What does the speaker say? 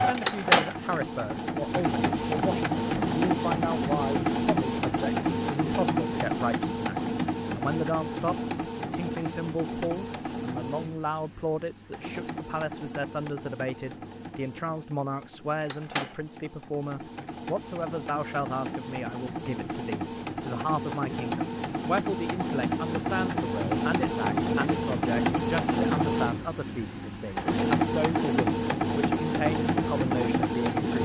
spend a few days at Harrisburg, or Oval, or Washington, you will find out why, on these subjects, it is impossible to get right just enactments. And when the dance stops, the tinkling cymbals pause, and the long loud plaudits that shook the palace with their thunders had abated, the entranced monarch swears unto the princely performer, "Whatsoever thou shalt ask of me, I will give it to thee, to the half of my kingdom." Wherefore the intellect understands the will, and its act, and its object, just as it understands other species of things, as stone or wind, which contain the common notion of being improved.